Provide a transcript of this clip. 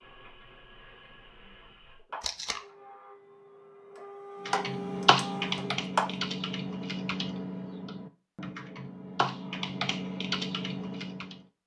(no speech)